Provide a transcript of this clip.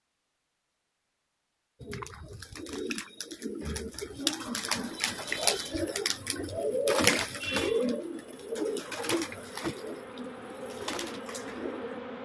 (no speech)